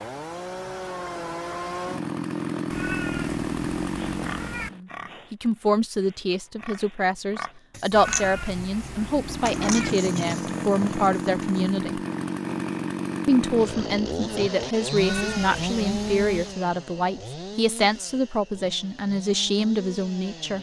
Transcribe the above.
He conforms to the taste of his oppressors, adopts their opinions, and hopes by imitating them to form a part of their community. Being told from infancy that his race is naturally inferior to that of the whites, he assents to the proposition and is ashamed of his own nature.